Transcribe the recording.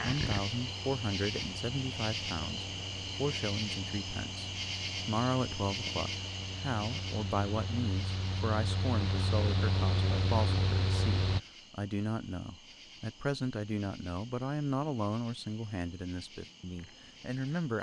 10,475 pounds, 4 shillings and 3 pence. Tomorrow at 12 o'clock. How, or by what means, for I scorn to sully her cause by falsehood or deceit, I do not know. At present I do not know, but I am not alone or single-handed in this business. And remember,